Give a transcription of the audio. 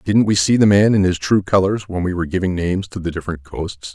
Didn't we see the man in his true colors when we were giving names to the different ghosts?